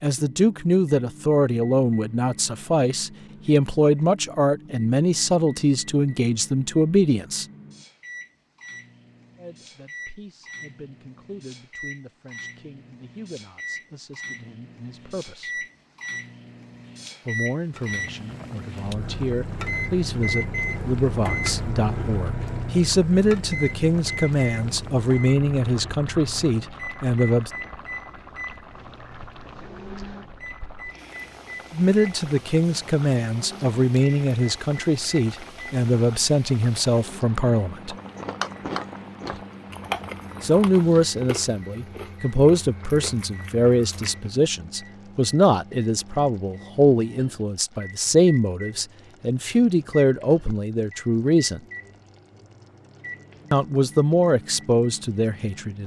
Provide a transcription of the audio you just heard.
As the Duke knew that authority alone would not suffice, he employed much art and many subtleties to engage them to obedience. That peace had been concluded between the French king and the Huguenots assisted him in his purpose. For more information or to volunteer, please visit LibriVox.org. He submitted to the king's commands of remaining at his country seat and of absenting himself from Parliament. So numerous an assembly, composed of persons of various dispositions, was not, it is probable, wholly influenced by the same motives, and few declared openly their true reason. Count was the more exposed to their hatred